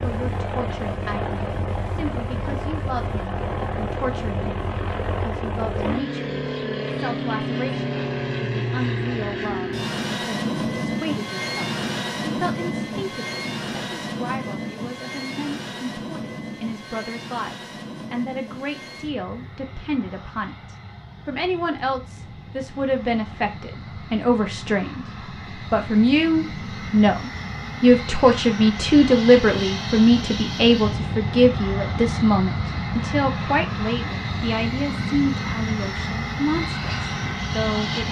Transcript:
for your tortured agony, simply because you love him and tortured him, because you love Demetrius through self-laceration with an unreal love, because you persuaded yourself, you felt instinctively that this rivalry was of immense importance in his brother's life, and that a great deal depended upon it. From anyone else, this would have been affected and overstrained, but from you, no. You have tortured me too deliberately for me to be able to forgive you at this moment, until quite lately the idea seemed to Alyosha monstrous, though it